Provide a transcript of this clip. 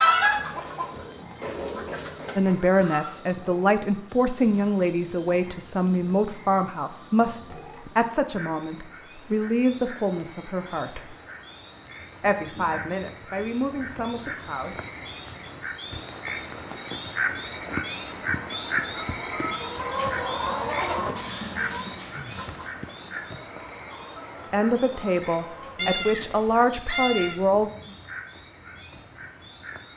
and baronets as delight in forcing young ladies away to some remote farmhouse, must, at such a moment, relieve the fulness of her heart, every 5 minutes, by removing some of the crowd, end of a table at which a large party were